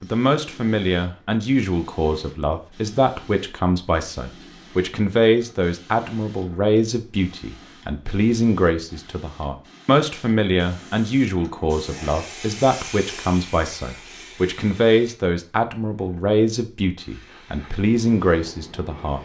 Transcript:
The most familiar and usual cause of love is that which comes by sight, which conveys those admirable rays of beauty and pleasing graces to the heart. Most familiar and usual cause of love is that which comes by sight, which conveys those admirable rays of beauty and pleasing graces to the heart.